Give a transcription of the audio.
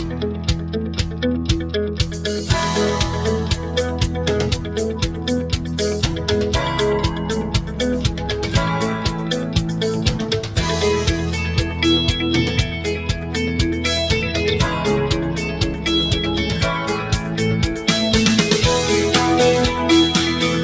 (no speech)